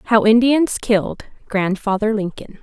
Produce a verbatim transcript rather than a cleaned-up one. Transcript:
How Indians Killed Grandfather Lincoln.